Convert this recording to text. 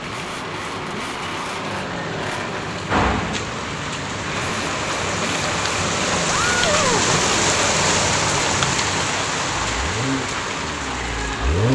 (no speech)